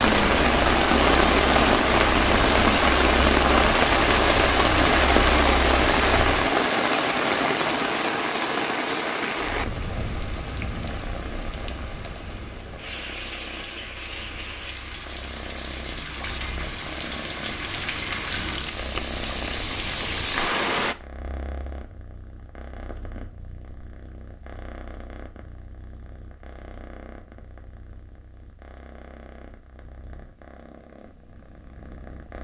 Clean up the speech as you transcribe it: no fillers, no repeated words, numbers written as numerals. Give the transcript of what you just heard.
(no speech)